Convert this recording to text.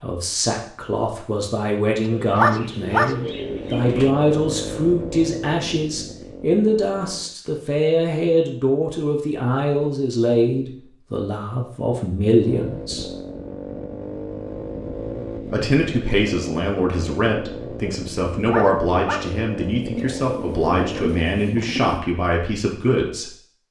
Of sackcloth was thy wedding garment made, thy bridal's fruit is ashes, in the dust the fair-haired daughter of the isles is laid, the love of millions. A tenant who pays his landlord his rent thinks himself no more obliged to him than you think yourself obliged to a man in whose shop you buy a piece of goods.